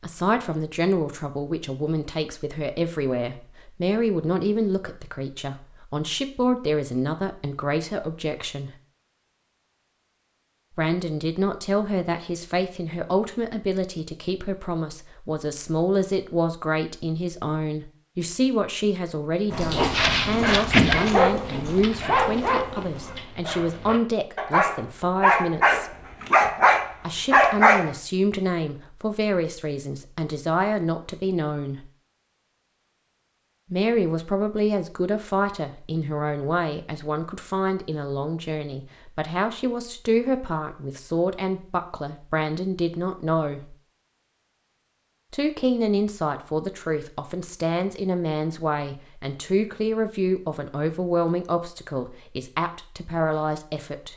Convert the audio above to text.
Aside from the general trouble which a woman takes with her everywhere, Mary would not even look at the creature. On shipboard there is another and greater objection. Brandon did not tell her that his faith in her ultimate ability to keep her promise was as small as it was great in his own. You see what she has already done. Hand lost to one man and wounds for 20 others, and she was on deck less than 5 minutes. A ship under an assumed name, for various reasons, and desire not to be known. Mary was probably as good a fighter, in her own way, as one could find in a long journey, but how she was to do her part with sword and buckler Brandon did not know. Too keen an insight for the truth often stands in a man's way, and too clear a view of an overwhelming obstacle is apt to paralyze effort.